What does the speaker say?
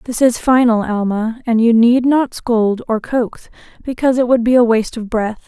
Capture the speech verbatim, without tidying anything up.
This is final, Alma, and you need not scold or coax, because it would be a waste of breath.